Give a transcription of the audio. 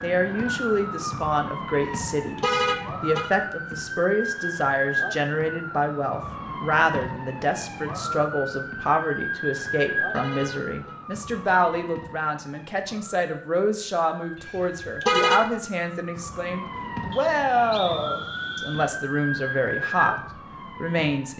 They are usually the spawn of great cities, the effect of the spurious desires generated by wealth, rather than the desperate struggles of poverty to escape from misery. Mr. Bowley looked round him, and catching sight of Rose Shaw moved towards her, threw out his hands and exclaimed, "Well, unless the rooms are very hot, remains